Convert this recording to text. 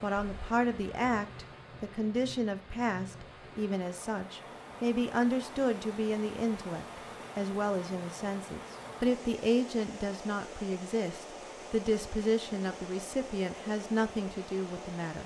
but on the part of the act, the condition of past, even as such, may be understood to be in the intellect, as well as in the senses. But if the agent does not pre-exist, the disposition of the recipient has nothing to do with the matter.